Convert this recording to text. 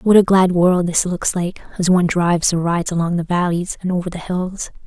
What a glad world this looks like as one drives or rides along the valleys and over the hills.